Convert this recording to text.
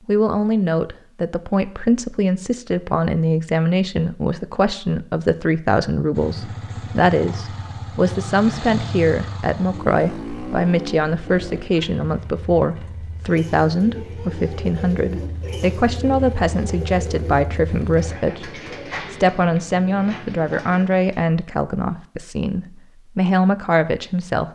We will only note that the point principally insisted upon in the examination was the question of the 3,000 rubles. That is, was the sum spent here at Mokroy by Mitya on the first occasion a month before 3,000 or 1,500? They questioned all the peasants suggested by Trifon Borisovich, Stepan and Semyon, the driver Andrei, and Kalganov, Gasin. Mikhail Makarovich himself